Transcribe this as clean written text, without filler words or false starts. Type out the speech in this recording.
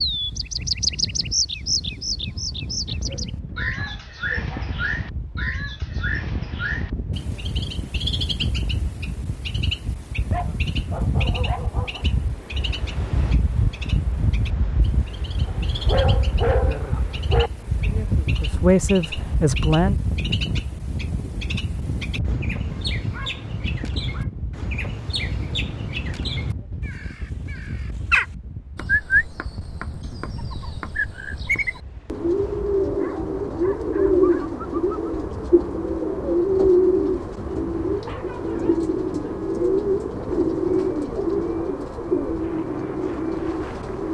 Persuasive as blunt.